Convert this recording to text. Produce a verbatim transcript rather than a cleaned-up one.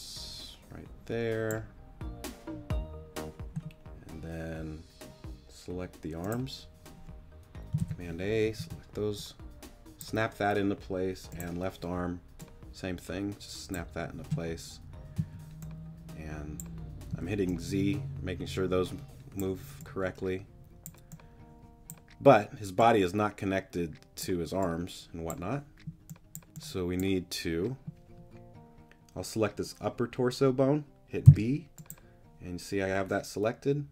right there. And then select the arms. Command A, select those. Snap that into place, and left arm, same thing, just snap that into place. And I'm hitting Z, making sure those move correctly. But his body is not connected to his arms and whatnot. So we need to, I'll select this upper torso bone, hit B, and you see I have that selected.